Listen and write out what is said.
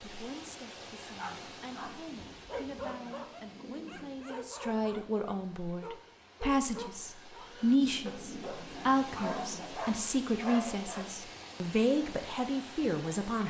One step beside, and Penny in a bow, and Gwynplaine in a stride were on board. Passages, niches, alcoves, and secret recesses. A vague but heavy fear was upon